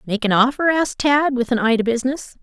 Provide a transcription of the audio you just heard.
Make an offer? Asked Tad with an eye to business.